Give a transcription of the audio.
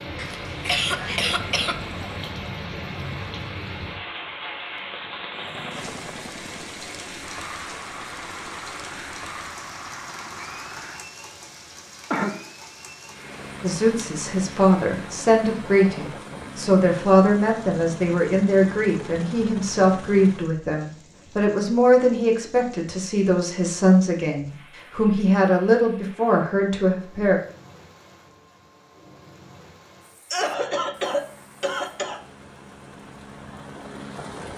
Zeuxis, his father, sent greeting. So their father met them as they were in their grief, and he himself grieved with them. But it was more than he expected to see those his sons again, whom he had a little before heard to have perished.